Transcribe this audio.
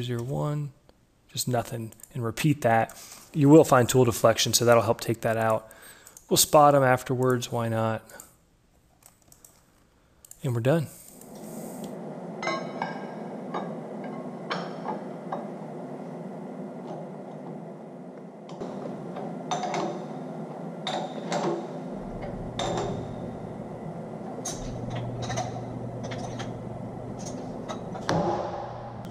0, 1, just nothing, and repeat that. You will find tool deflection, so that'll help take that out. We'll spot them afterwards, why not? And we're done.